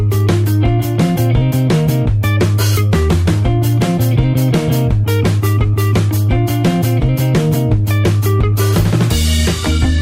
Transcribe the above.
(no speech)